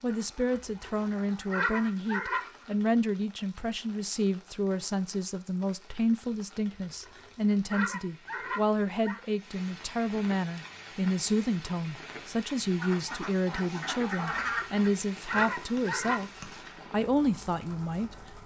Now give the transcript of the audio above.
When the spirits had thrown her into a burning heat, and rendered each impression received through her senses of the most painful distinctness and intensity, while her head ached in a terrible manner, in a soothing tone, such as you use to irritated children, and as if half to herself, "I only thought you might.